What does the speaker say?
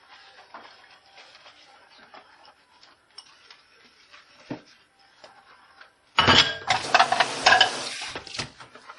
(no speech)